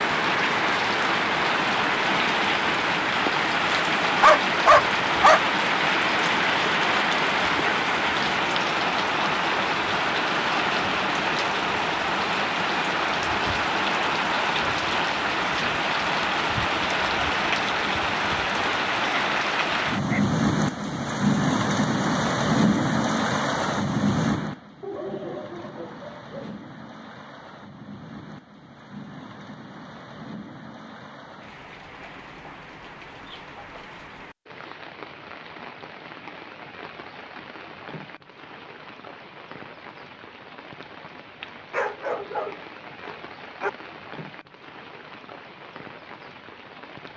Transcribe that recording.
(no speech)